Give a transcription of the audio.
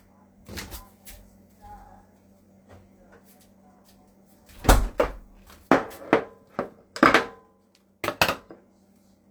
(no speech)